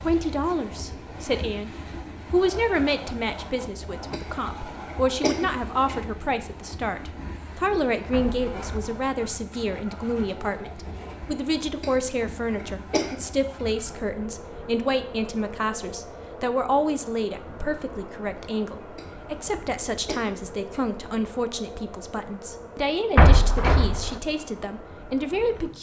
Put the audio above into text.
"$20," said Anne, who was never meant to match business wits with a comp, or she would not have offered her price at the start. Parlor at Green Gables was a rather severe and gloomy apartment, with rigid horsehair furniture, stiff lace curtains, and white antimacassars that were always laid at a perfectly correct angle, except at such times as they clung to unfortunate people's buttons. Diana dished the peas, she tasted them, and a very peculiar